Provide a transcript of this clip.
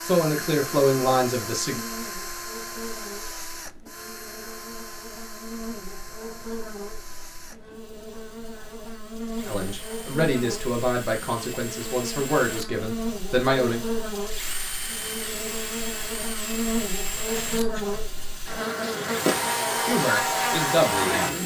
So on the clear flowing lines of the signal. Challenge, a readiness to abide by consequences once her word was given, then my owning. Humor is doubly